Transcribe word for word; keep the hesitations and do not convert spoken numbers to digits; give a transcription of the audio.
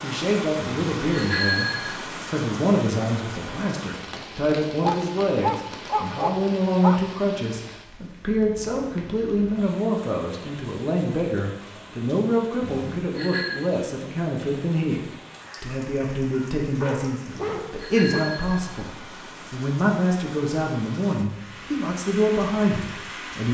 He shaved off the little earring hair, covered one of his arms with a plaster, tied up one of his legs, and hobbling along on two crutches, appeared so completely metamorphosed into a lame beggar that no real cripple could have looked less of a counterfeit than he. To have the opportunity of taking Bessie, but it is not possible, for when my master goes out in the morning he locks the door behind him, and he